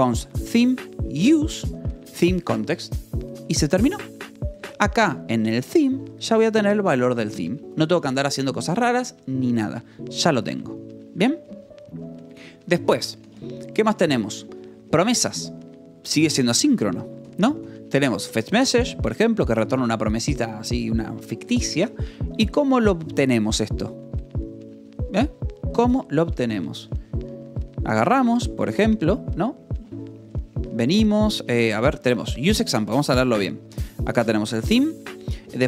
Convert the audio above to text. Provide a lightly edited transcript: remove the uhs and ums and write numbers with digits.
const theme use theme context y se terminó. Acá en el theme ya voy a tener el valor del theme. No tengo que andar haciendo cosas raras ni nada. Ya lo tengo. ¿Bien? Después, ¿qué más tenemos? Promesas. Sigue siendo asíncrono, ¿no? Tenemos fetchMessage, por ejemplo, que retorna una promesita así, una ficticia. ¿Y cómo lo obtenemos esto? ¿Cómo lo obtenemos? Agarramos, por ejemplo, ¿no? Venimos, tenemos useExample, vamos a leerlo bien. Acá tenemos el theme.